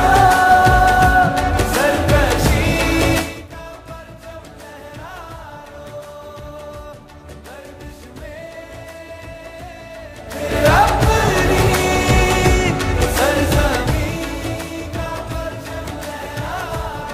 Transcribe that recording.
(no speech)